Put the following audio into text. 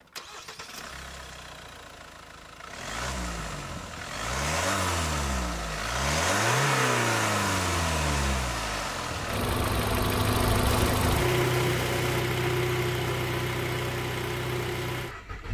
(no speech)